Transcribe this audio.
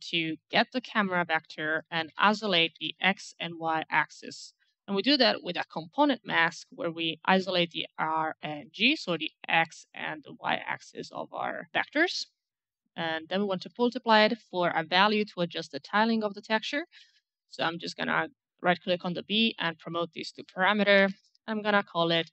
to get the camera vector and isolate the X and Y axis. And we do that with a component mask where we isolate the R and G, so the X and the Y axis of our vectors. And then we want to multiply it for a value to adjust the tiling of the texture. So I'm just going to right click on the B and promote this to parameter. I'm going to call it